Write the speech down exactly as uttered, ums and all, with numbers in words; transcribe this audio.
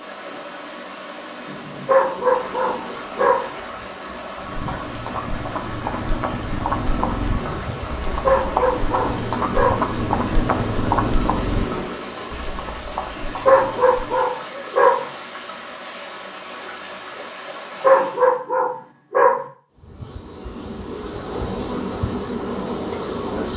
(no speech)